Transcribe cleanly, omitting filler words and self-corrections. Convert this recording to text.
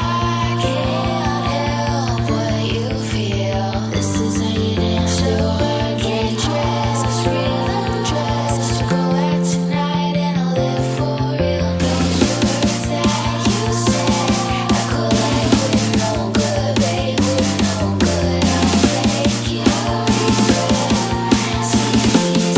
(no speech)